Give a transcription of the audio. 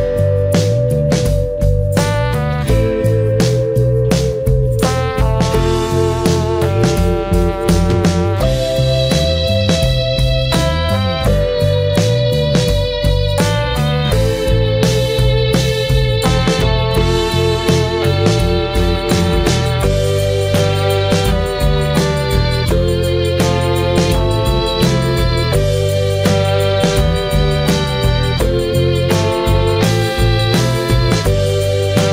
(no speech)